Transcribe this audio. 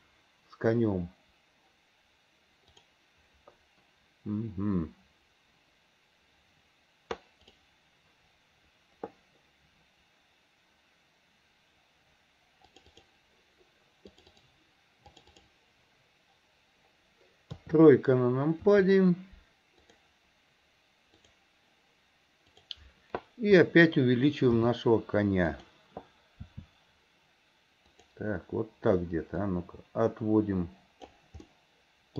с конем. Угу. Тройка на нампаде. И опять увеличиваем нашего коня. Так, вот так где-то. А ну-ка, отводим